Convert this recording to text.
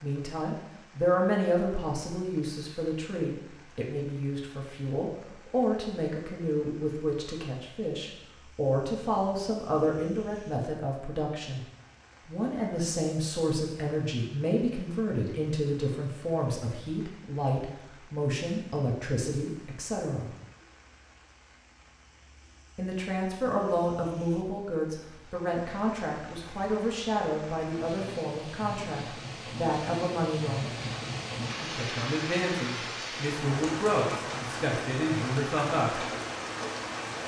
Meantime, there are many other possible uses for the tree. It may be used for fuel, or to make a canoe with which to catch fish, or to follow some other indirect method of production. One and the same source of energy may be converted into the different forms of heat, light, motion, electricity, etc. In the transfer or loan of movable goods, the rent contract was quite overshadowed by the other form of contract, that of a money loan. For some advantage, this movable growth disgusted and drew herself up.